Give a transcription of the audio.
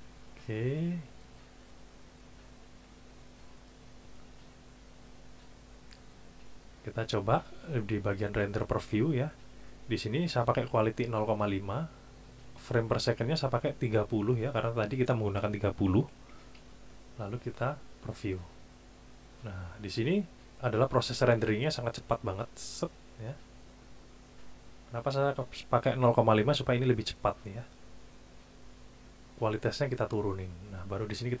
Okay. Kita coba di bagian render preview ya. Di sini saya pakai quality 0,5. Frame per secondnya saya pakai 30 ya, karena tadi kita menggunakan 30. Lalu kita preview. Nah, di sini adalah proses renderingnya sangat cepat banget. Set ya. Kenapa saya pakai 0,5 supaya ini lebih cepat nih ya. Kualitasnya kita turunin. Nah, baru di sini kita